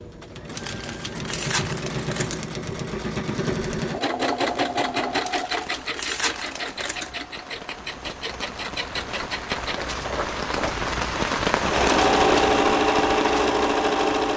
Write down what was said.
(no speech)